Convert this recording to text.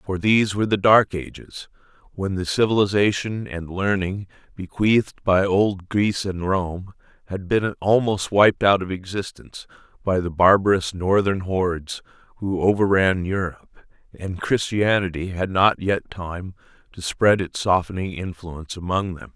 For these were the Dark Ages, when the civilization and learning bequeathed by old Greece and Rome had been almost wiped out of existence by the barbarous northern hordes who overran Europe, and Christianity had not yet time to spread its softening influence among them.